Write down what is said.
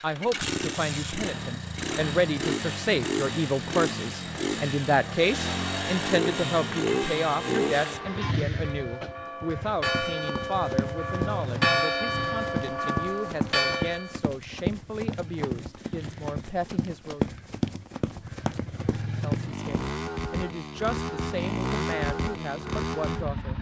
I hoped to find you penitent and ready to forsake your evil courses, and in that case, intended to help you to pay off your debts and begin anew, without paining Father with the knowledge that his confidence in you has been again so shamefully abused. Dinsmore, patting his rosy Elsie's head, and it is just the same with a man who has but one daughter.